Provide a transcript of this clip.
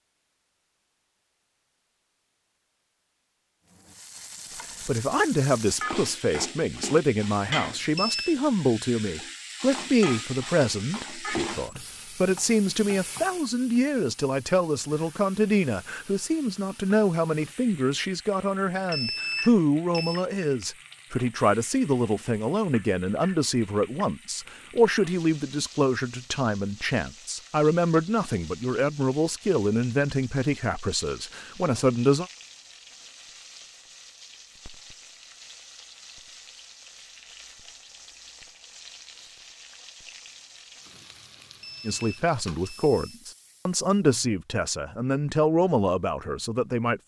But if I'm to have this puss-faced minx living in my house, she must be humble to me. Let be for the present, she thought. But it seems to me 1,000 years till I tell this little contadina, who seems not to know how many fingers she's got on her hand, who Romola is. Should he try to see the little thing alone again and undeceive her at once, or should he leave the disclosure to time and chance? I remembered nothing but your admirable skill in inventing petty caprices, when a sudden desire... fastened with cords. Once undeceive Tessa, and then tell Romola about her, so that they might